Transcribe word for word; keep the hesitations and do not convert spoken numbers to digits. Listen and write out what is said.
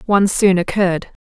One soon occurred.